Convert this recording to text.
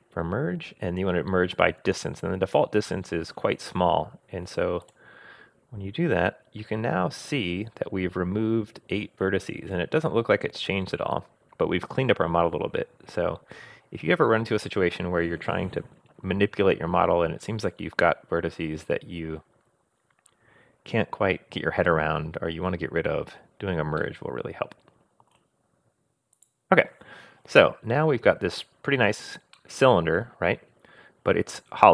for merge, and you want to merge by distance, and the default distance is quite small. And so when you do that, you can now see that we've removed 8 vertices, and it doesn't look like it's changed at all, but we've cleaned up our model a little bit. So if you ever run into a situation where you're trying to manipulate your model and it seems like you've got vertices that you can't quite get your head around or you want to get rid of, doing a merge will really help. Okay, so now we've got this pretty nice cylinder, right? But it's hollow.